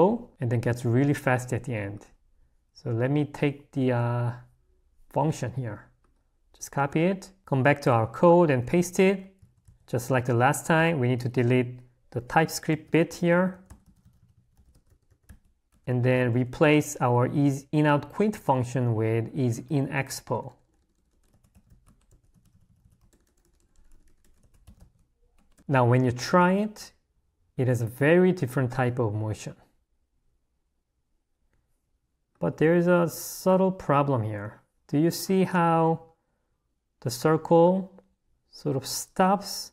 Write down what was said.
and then gets really fast at the end. So let me take the function here. Just copy it, come back to our code and paste it. Just like the last time, we need to delete the TypeScript bit here. And then replace our isInoutQuint function with isInExpo. Now when you try it, it has a very different type of motion. But there is a subtle problem here. Do you see how the circle sort of stops